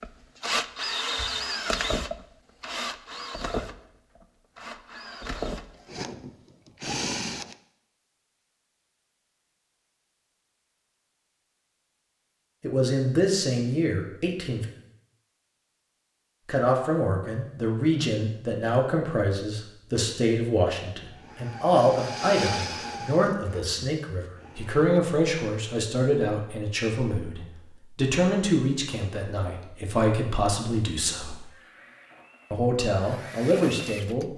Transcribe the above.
It was in this same year, 1850, cut off from Oregon, the region that now comprises the state of Washington, and all of Idaho, north of the Snake River. Procuring a fresh horse, I started out in a cheerful mood, determined to reach camp that night if I could possibly do so. A hotel, a livery stable,